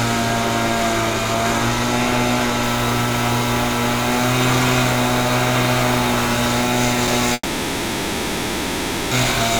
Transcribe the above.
(no speech)